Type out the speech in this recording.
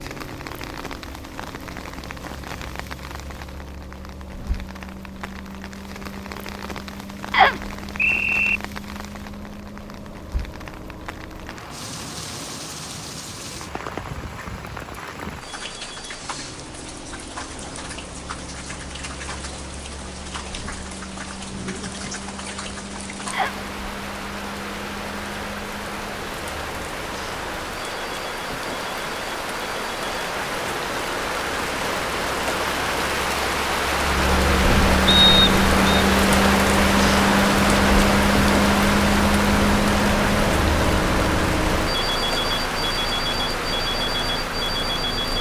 (no speech)